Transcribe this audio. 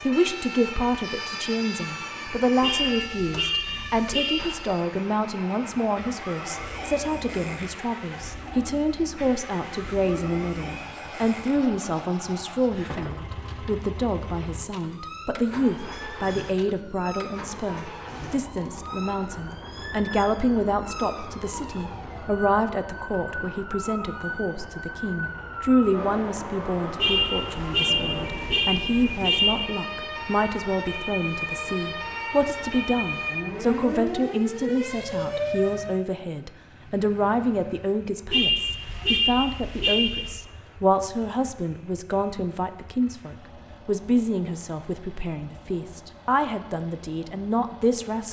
He wished to give part of it to Cienzo, but the latter refused, and taking his dog and mounting once more on his horse, set out again on his travels. He turned his horse out to graze in a meadow, and threw himself on some straw he found, with the dog by his side. But the youth, by the aid of bridle and spur, distanced the mountain, and galloping without stop to the city, arrived at the court, where he presented the horse to the king. Truly one must be born to good fortune in this world, and he who has not luck might as well be thrown into the sea. What is to be done? So Corvetto instantly set out heels over head, and arriving at the ogre's palace, he found that the ogress, whilst her husband was gone to invite the kinsfolk, was busying herself with preparing the feast. "I had done the deed, and not this rascal,"